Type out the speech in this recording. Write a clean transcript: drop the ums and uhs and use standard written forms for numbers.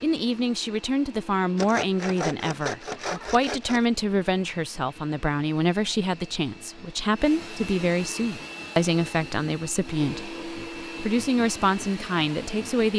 In the evening, she returned to the farm more angry than ever, and quite determined to revenge herself on the brownie whenever she had the chance, which happened to be very soon. Effect on the recipient, producing a response in kind that takes away the